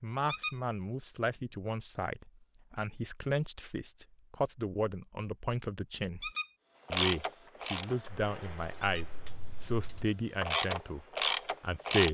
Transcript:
masked man moved slightly to one side, and his clenched fist caught the warden on the point of the chin. Ray, he looked down in my eyes, so steady and gentle, and said,